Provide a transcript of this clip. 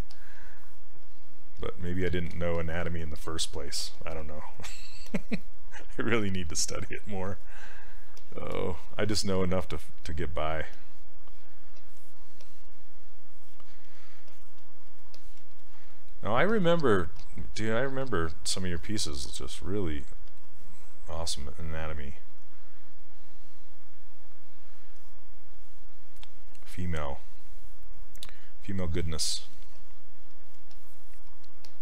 But maybe I didn't know anatomy in the first place. I don't know. I really need to study it more. Oh, I just know enough to get by. Now I remember, dude, I remember some of your pieces, just really awesome anatomy. Female goodness.